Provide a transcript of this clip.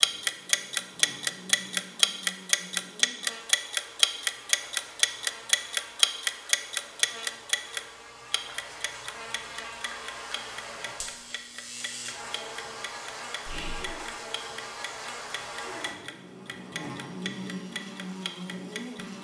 (no speech)